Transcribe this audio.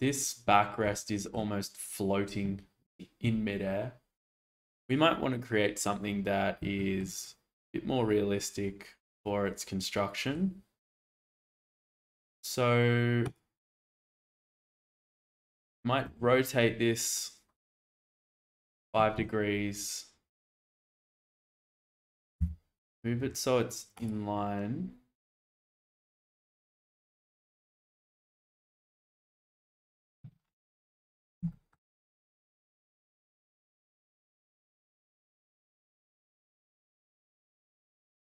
this backrest is almost floating in midair. We might want to create something that is a bit more realistic for its construction. So might rotate this 5 degrees, move it so it's in line.